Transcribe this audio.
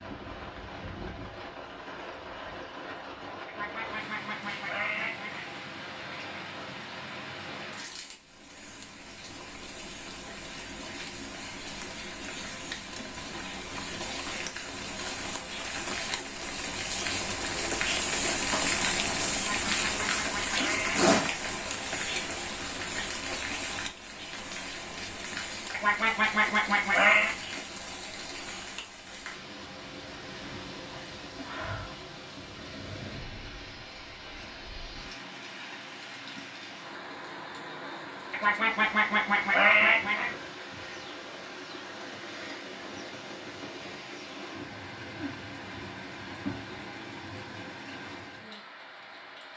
(no speech)